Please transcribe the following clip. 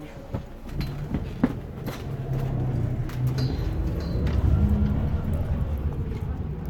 (no speech)